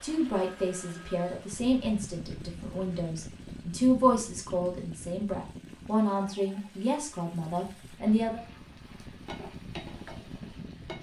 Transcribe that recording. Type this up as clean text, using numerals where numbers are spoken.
2 bright faces appeared at the same instant at different windows, and 2 voices called in the same breath, one answering, "Yes, godmother," and the other,